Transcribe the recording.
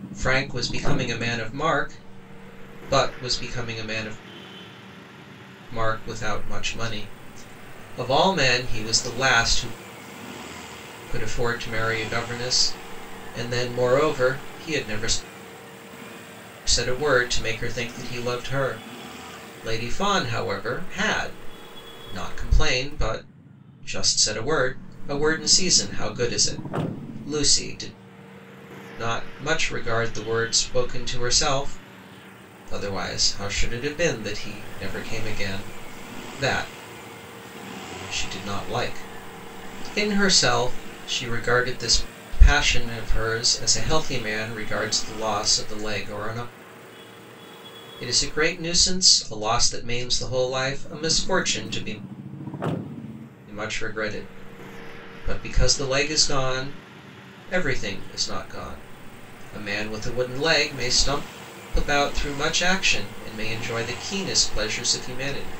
Frank was becoming a man of mark, but was becoming a man of mark without much money. Of all men, he was the last who could afford to marry a governess, and then, moreover, he had never said a word to make her think that he loved her. Lady Fawn, however, had. Not complained, but just said a word in season, how good is it? Lucy did not much regard the words spoken to herself. Otherwise, how should it have been that he never came again? That she did not like. In herself, she regarded this passion of hers as a healthy man regards the loss of the leg or an arm. It is a great nuisance, a loss that maims the whole life, a misfortune to be much regretted. But because the leg is gone, everything is not gone. A man with a wooden leg may stump about through much action, and may enjoy the keenest pleasures of humanity.